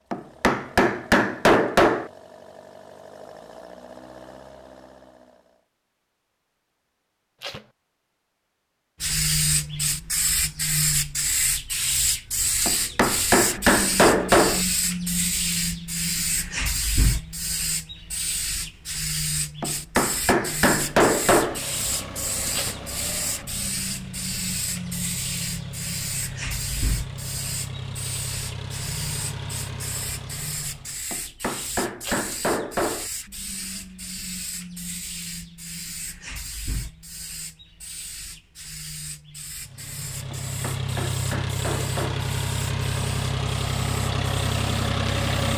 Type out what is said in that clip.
(no speech)